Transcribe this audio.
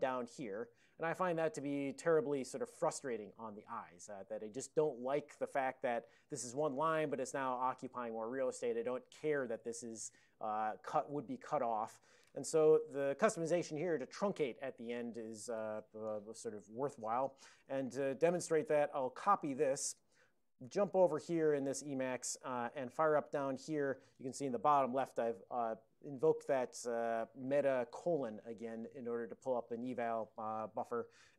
down here. And I find that to be terribly sort of frustrating on the eyes, that I just don't like the fact that this is one line, but it's now occupying more real estate. I don't care that this is would be cut off. And so the customization here to truncate at the end is sort of worthwhile. And to demonstrate that, I'll copy this, jump over here in this Emacs, and fire up down here. You can see in the bottom left, I've invoked that meta colon again in order to pull up an eval buffer.